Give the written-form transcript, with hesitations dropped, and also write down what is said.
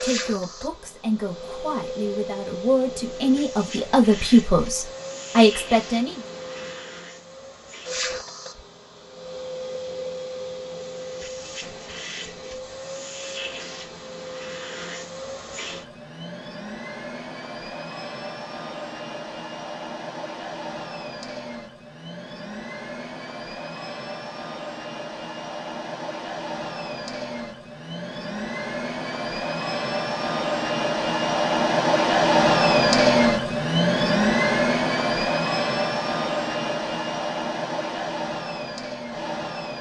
Take your books and go quietly without a word to any of the other pupils. I expect any...